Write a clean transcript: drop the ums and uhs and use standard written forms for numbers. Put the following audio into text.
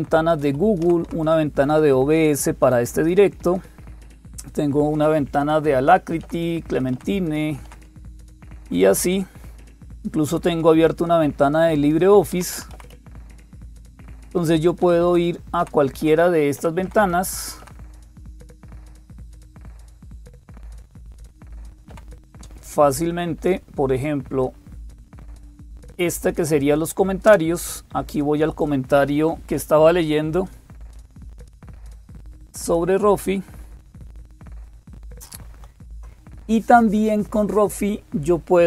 ventanas de Google, una ventana de OBS para este directo. Tengo una ventana de Alacrity, Clementine y así. Incluso tengo abierto una ventana de LibreOffice. Entonces yo puedo ir a cualquiera de estas ventanas. Fácilmente, por ejemplo, esta que sería los comentarios. Aquí voy al comentario que estaba leyendo sobre Rofi. Y también con Rofi yo puedo